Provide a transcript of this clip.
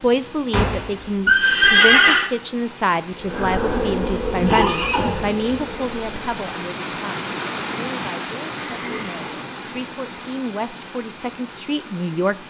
Boys believe that they can prevent the stitch in the side, which is liable to be induced by running, by means of holding a pebble under the tongue. Written by George W. May, 314 West 42nd Street, New York,